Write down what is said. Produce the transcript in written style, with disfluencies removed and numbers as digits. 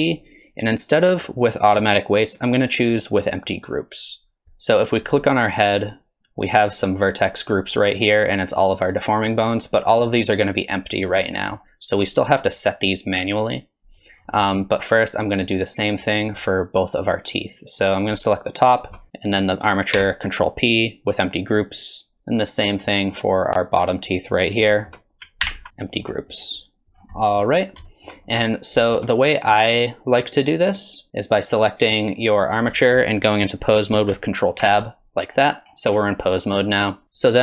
And instead of with automatic weights, I'm going to choose with empty groups. So if we click on our head, we have some vertex groups right here, and it's all of our deforming bones, but all of these are going to be empty right now. So we still have to set these manually. But first, I'm going to do the same thing for both of our teeth. So I'm going to select the top, and then the armature, Control P with empty groups, and the same thing for our bottom teeth right here, empty groups. All right. And so the way I like to do this is by selecting your armature and going into pose mode with Control Tab like that. So we're in pose mode now. So then